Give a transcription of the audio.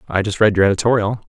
I just read your editorial.